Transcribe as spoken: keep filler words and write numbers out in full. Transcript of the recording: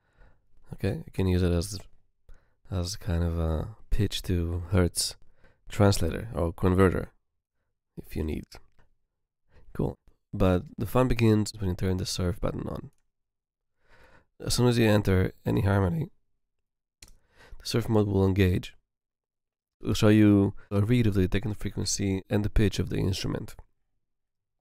Okay, you can use it as as kind of a pitch to hertz translator or converter if you need. Cool. But the fun begins when you turn the surf button on. As soon as you enter any harmony, the surf mode will engage. It will show you a read of the detected frequency and the pitch of the instrument.